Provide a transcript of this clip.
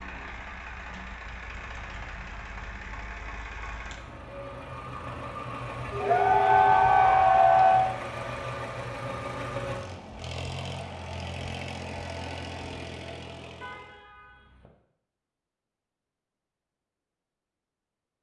(no speech)